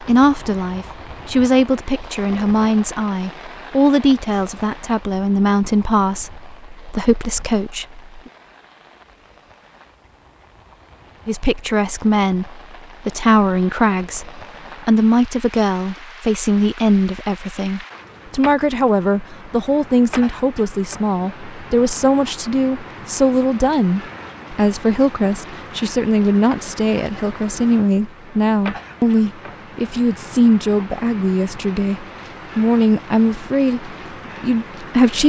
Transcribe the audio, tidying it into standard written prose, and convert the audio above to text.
In after life she was able to picture in her mind's eye all the details of that tableau in the mountain pass, the hopeless coach, his picturesque men, the towering crags, and the might of a girl facing the end of everything. To Margaret, however, the whole thing seemed hopelessly small. There was so much to do, so little done. As for Hillcrest, she certainly would not stay at Hillcrest anyway, now. Only, if you had seen Joe Bagley yesterday morning, I'm afraid you'd have changed